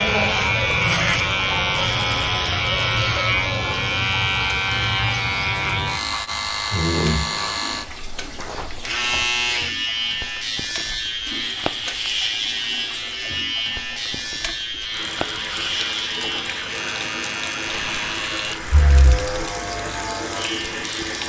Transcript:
(no speech)